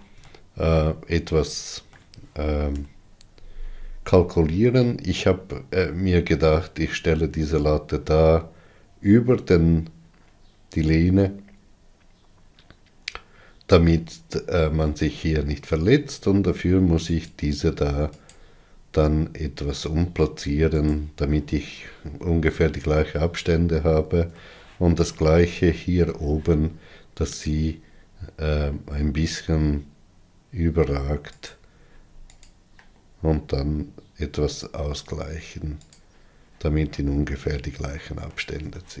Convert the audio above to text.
etwas kalkulieren. Ich habe mir gedacht, ich stelle diese Latte da über die Lehne, damit man sich hier nicht verletzt, und dafür muss ich diese da dann etwas umplatzieren, damit ich ungefähr die gleichen Abstände habe, und das gleiche hier oben, dass sie ein bisschen überragt, und dann etwas ausgleichen, damit in ungefähr die gleichen Abstände sind.